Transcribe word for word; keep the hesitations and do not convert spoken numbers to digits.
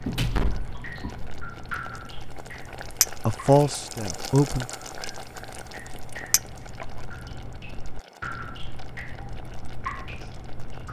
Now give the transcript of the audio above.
A false step. Open.